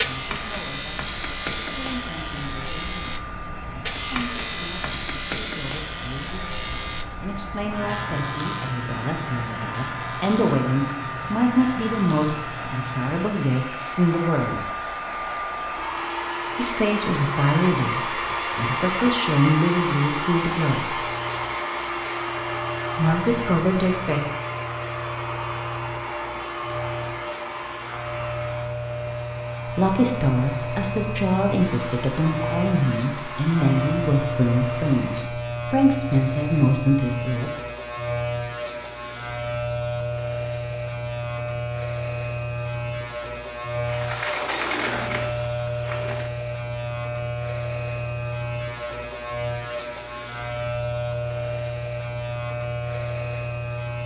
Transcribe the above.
타워가 소형 container expanded to 3 floors and explain the activity of the Bella Mirabella and the Waynes might not be the most desirable guests in the world. His face was a fiery red, and the purple shone vividly through the glove. Margaret covered her face. Lucky stars, as the child insisted upon calling him, and Mary were firm friends. Frank Spencer moistened his lip.